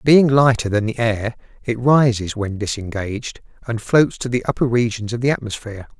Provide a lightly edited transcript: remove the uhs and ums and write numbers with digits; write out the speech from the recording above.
Being lighter than the air, it rises when disengaged and floats to the upper regions of the atmosphere.